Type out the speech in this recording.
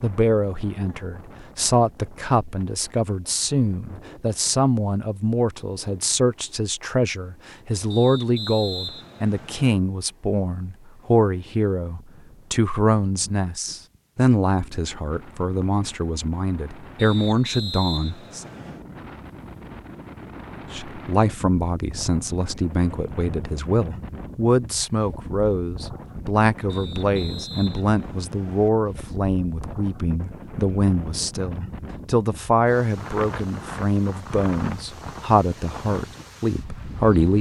The barrow he entered, sought the cup, and discovered soon that someone of mortals had searched his treasure, his lordly gold, and the king was born, hoary hero, to Hrone's ness. Then laughed his heart, for the monster was minded, ere morn should dawn, life from body, since lusty banquet waited his will. Wood smoke rose, black over blaze, and blent was the roar of flame with weeping. The wind was still, till the fire had broken the frame of bones, hot at the heart, leap, hearty leap.